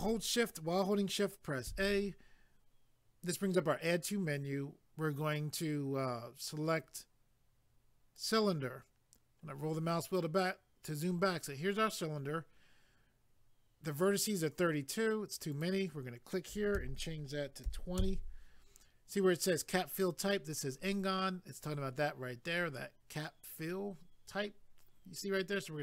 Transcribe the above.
hold shift. While holding shift, press A. This brings up our add to menu. We're going to select cylinder. I'm going to roll the mouse wheel to zoom back. So here's our cylinder. The vertices are 32. It's too many. We're going to click here and change that to 20. See where it says cap fill type? This is Ingon. It's talking about that right there, that cap fill type. You see right there? So we're